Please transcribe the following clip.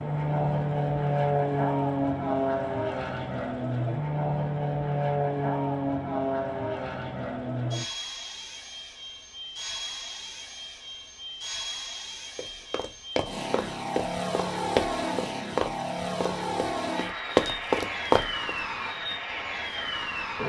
(no speech)